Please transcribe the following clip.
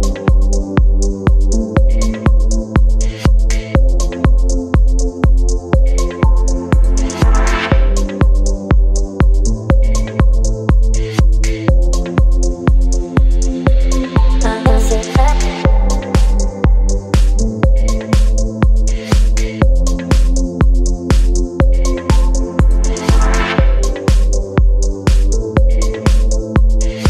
(no speech)